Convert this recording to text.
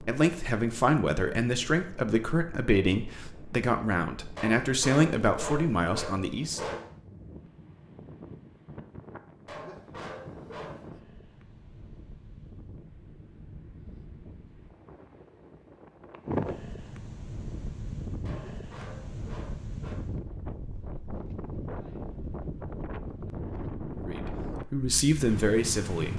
At length, having fine weather and the strength of the current abating, they got round, and after sailing about 40 miles on the east, who received them very civilly.